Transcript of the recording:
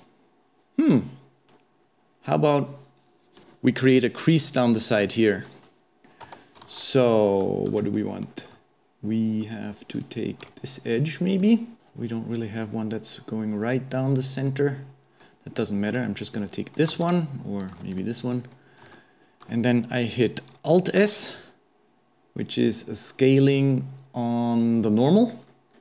How about we create a crease down the side here? So what do we want? We have to take this edge maybe. We don't really have one that's going right down the center. That doesn't matter. I'm just going to take this one or maybe this one. And then I hit Alt S, which is a scaling on the normal.